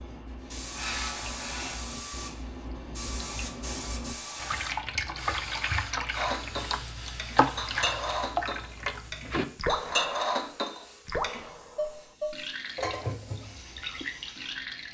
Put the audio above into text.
(no speech)